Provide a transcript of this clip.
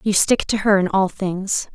You stick to her in all things.